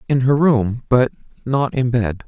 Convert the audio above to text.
In her room, but not in bed.